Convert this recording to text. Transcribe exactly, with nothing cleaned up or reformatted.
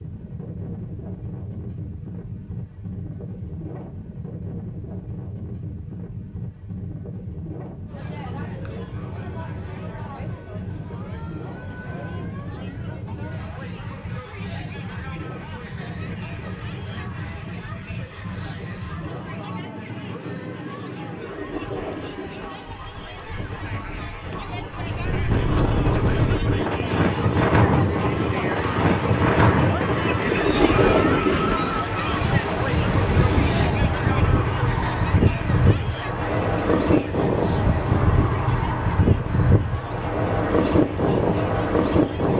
(no speech)